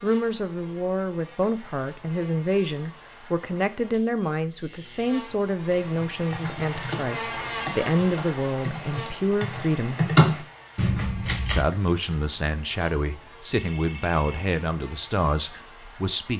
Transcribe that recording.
Rumors of the war with Bonaparte and his invasion were connected in their minds with the same sort of vague notions of Antichrist, the end of the world, and pure freedom. God, motionless and shadowy, sitting with bowed head under the stars, was speaking.